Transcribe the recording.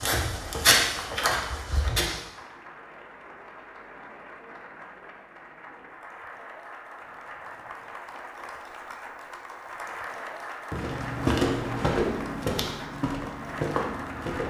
(no speech)